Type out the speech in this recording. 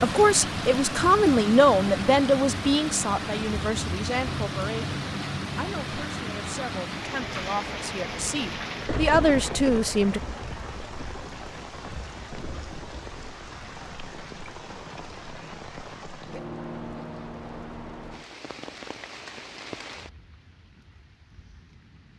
Of course, it was commonly known that Benda was being sought by universities and corporations. I know personally of several tempting offers he had received. The others, too, seemed